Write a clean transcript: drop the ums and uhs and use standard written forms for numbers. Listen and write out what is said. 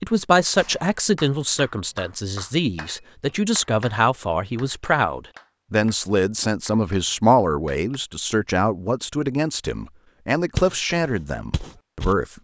It was by such accidental circumstances as these that you discovered how far he was proud. Then Slid sent some of his smaller waves to search out what stood against him, and the cliffs shattered them. Berth